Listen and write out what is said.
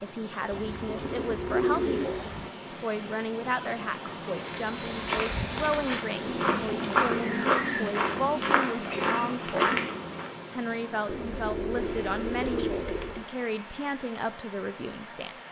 If he had a weakness, it was for healthy boys. Boys running without their hats, boys jumping, boys throwing rings, boys swimming, boys vaulting with a long pole. Henry felt himself lifted on many shoulders and carried panting up to the reviewing stand.